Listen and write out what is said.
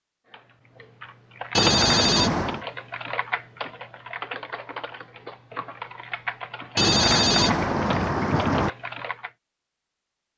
(no speech)